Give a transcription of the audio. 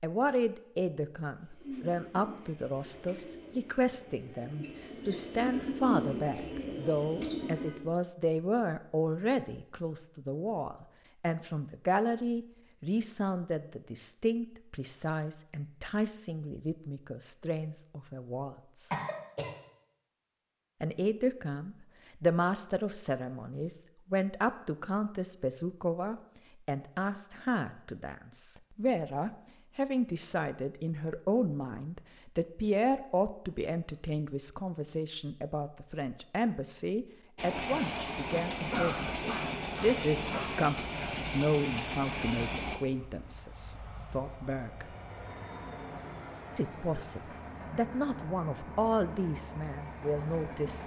I worried Edecon ran up to the Rostovs, requesting them to stand farther back, though, as it was, they were already close to the wall, and from the gallery resounded the distinct, precise, enticingly rhythmical strains of a waltz. And Edecamp, the master of ceremonies, went up to Countess Bezúkhova and asked her to dance. Vera, having decided in her own mind that Pierre ought to be entertained with conversation about the French embassy, at once began accordingly. "This is what comes of knowing how to make acquaintances," thought Berg. Is it possible that not one of all these men will notice